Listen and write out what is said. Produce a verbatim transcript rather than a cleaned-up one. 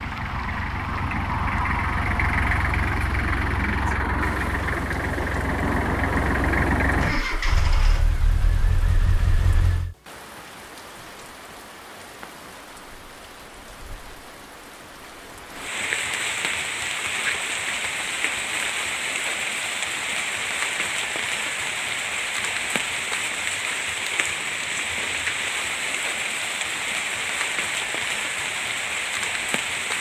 (no speech)